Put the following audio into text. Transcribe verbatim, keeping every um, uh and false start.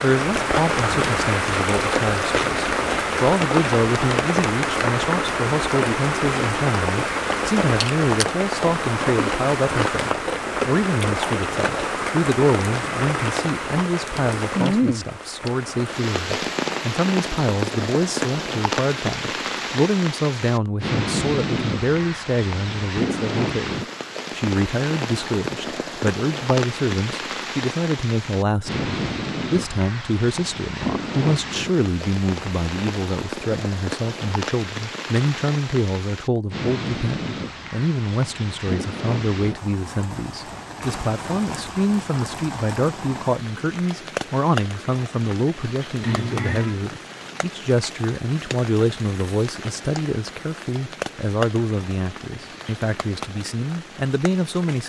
There is less pomp and circumstances about the carriages, for all the goods are within easy reach, and the shops for household utensils and finery seem to have nearly the whole stock in trade piled up in front, or even in the street itself. Through the doorway, one can see endless piles of household stuff stored safely away, and from these piles the boys select the required kind, loading themselves down with them so that they can barely stagger under the weights that they carry. She retired discouraged, but urged by the servants, she decided to make a last effort, this time to her sister-in-law, who must surely be moved by the evil that was threatening herself and her children. Many charming tales are told of old Japan, and even Western stories have found their way to these assemblies. This platform is screened from the street by dark blue cotton curtains or awnings hung from the low projecting eaves of the heavy roof. Each gesture and each modulation of the voice is studied as carefully as are those of the actors. A factory is to be seen, and the bane of so many